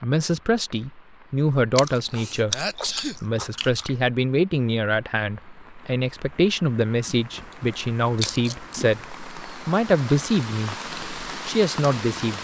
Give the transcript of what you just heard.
Mrs. Presty knew her daughter's nature. Mrs. Presty had been waiting near at hand, in expectation of the message which she now received said, "Might have deceived me." She has not deceived